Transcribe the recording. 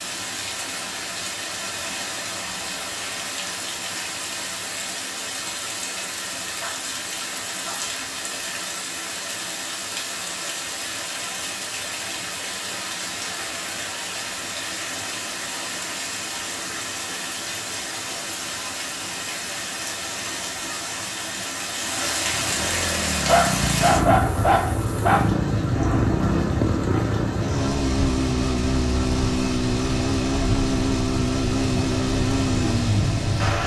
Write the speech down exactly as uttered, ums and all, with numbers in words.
(no speech)